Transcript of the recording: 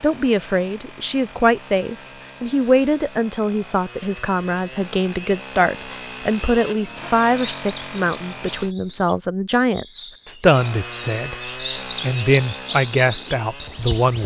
Don't be afraid, she is quite safe. And he waited until he thought that his comrades had gained a good start, and put at least 5 or 6 mountains between themselves and the giants. Stunned, it said, and then I gasped out the one